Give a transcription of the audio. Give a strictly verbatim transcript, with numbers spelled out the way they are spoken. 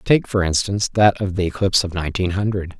Take, for instance, that of the eclipse of nineteen hundred.